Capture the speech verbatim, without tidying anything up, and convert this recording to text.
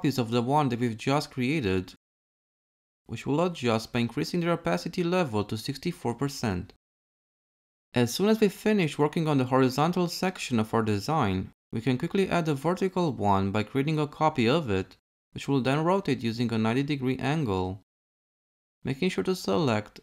copies of the one that we've just created, which will adjust by increasing the opacity level to sixty-four percent. As soon as we finish working on the horizontal section of our design, we can quickly add a vertical one by creating a copy of it, which will then rotate using a ninety degree angle. Making sure to select